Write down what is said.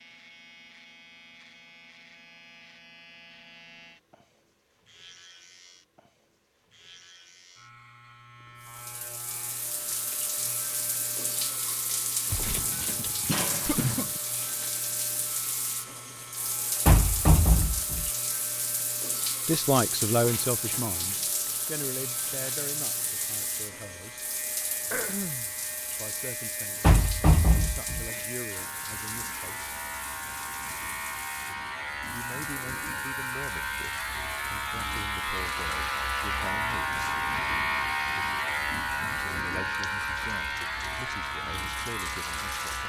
Dislikes of Low and Selfish Minds. Generally care very much for character of hers. By circumstances such a luxuriant as in this case. You may be making even more mischief in flattering the poor girl with fine hopes. In relation of Mrs. Gray, Mrs. Gray has clearly given her such a